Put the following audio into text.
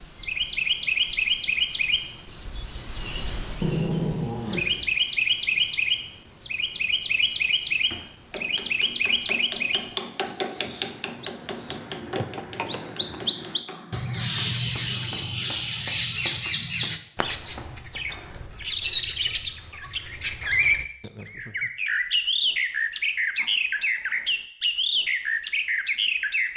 (no speech)